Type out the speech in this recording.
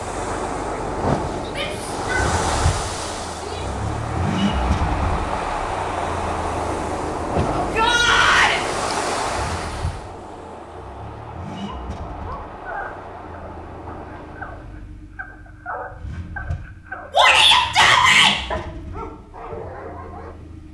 (no speech)